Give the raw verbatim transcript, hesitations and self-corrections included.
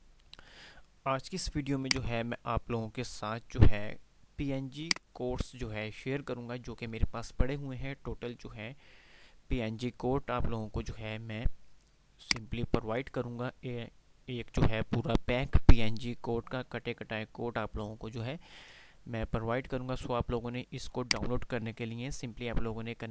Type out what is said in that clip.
आज की इस वीडियो में जो है मैं आप लोगों के साथ जो है पीएनजी कोड्स जो है शेयर करूंगा, जो कि मेरे पास पड़े हुए हैं। टोटल जो है पीएनजी कोड आप लोगों को जो है मैं सिंपली प्रोवाइड करूंगा। ए, एक जो है पूरा पैक पीएनजी कोड का कटे कटाए कोड आप लोगों को जो है मैं प्रोवाइड करूंगा। सो आप लोगों ने इसको डाउनलोड करने के लिए सिंपली आप लोगों ने